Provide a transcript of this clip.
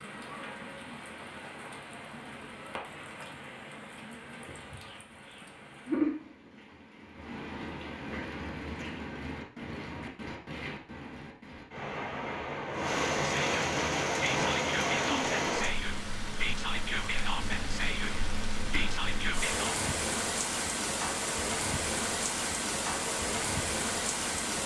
(no speech)